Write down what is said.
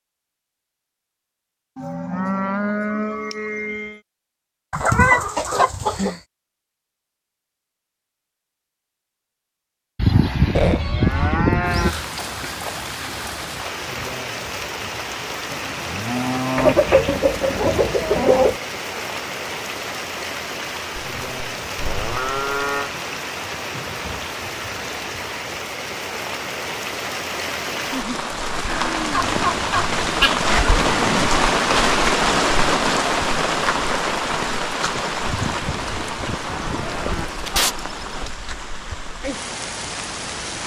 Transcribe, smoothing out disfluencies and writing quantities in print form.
(no speech)